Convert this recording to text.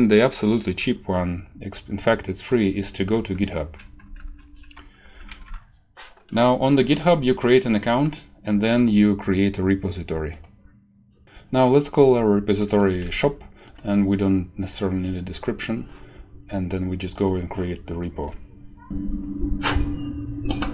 The absolutely cheap one, in fact it's free, is to go to GitHub. Now on the GitHub you create an account and then you create a repository. Now let's call our repository shop, and we don't necessarily need a description, and then we just go and create the repo.